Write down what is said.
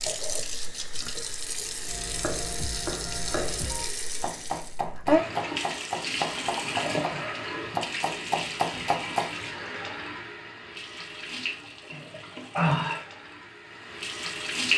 (no speech)